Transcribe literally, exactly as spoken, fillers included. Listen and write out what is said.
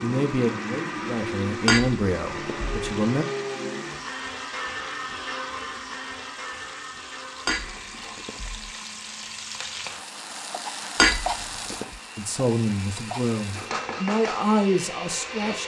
You may be a great writer in embryo, but you will never. It's all in this world. My eyes are scratched